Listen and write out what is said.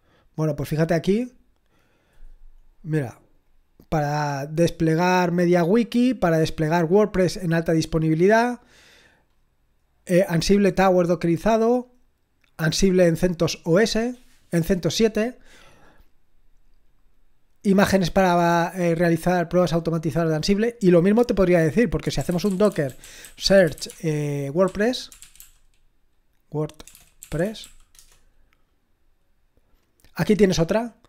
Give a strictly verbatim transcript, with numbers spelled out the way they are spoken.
Bueno, pues fíjate aquí, mira, para desplegar MediaWiki, para desplegar WordPress en alta disponibilidad, eh, Ansible Tower dockerizado, Ansible en CentOS O S, en CentOS siete, imágenes para eh, realizar pruebas automatizadas de Ansible, y lo mismo te podría decir, porque si hacemos un docker search eh, WordPress, WordPress, aquí tienes otra,